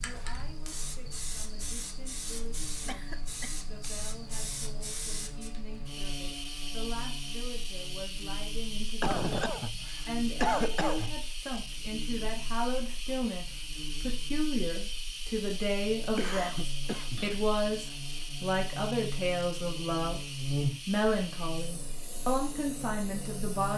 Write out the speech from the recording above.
Her eye was fixed on the distant villager. The bell had tolled for the evening service. The last villager was gliding into the church, and everything had sunk into that hallowed stillness peculiar to the day of rest. It was, like other tales of love, melancholy, on consignment of the body.